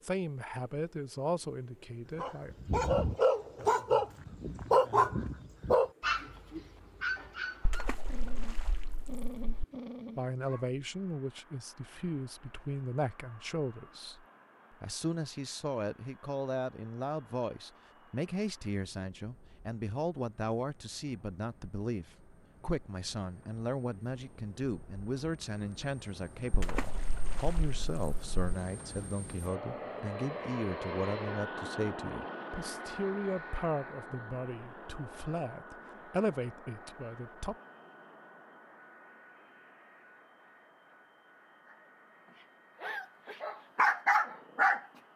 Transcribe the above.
Same habit is also indicated by an elevation which is diffuse between the neck and shoulders. As soon as he saw it, he called out in loud voice, "Make haste here, Sancho, and behold what thou art to see but not to believe. Quick, my son, and learn what magic can do, and wizards and enchanters are capable." "Calm yourself, Sir Knight," said Don Quixote, "and give ear to what I will have to say to you. Posterior part of the body too flat, elevate it by the top.